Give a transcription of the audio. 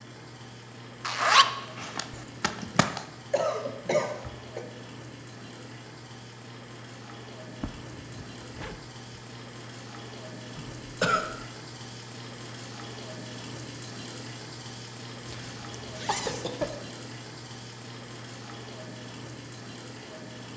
(no speech)